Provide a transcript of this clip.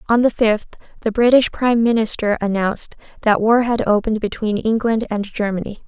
On the 5th, the British Prime Minister announced that war had opened between England and Germany.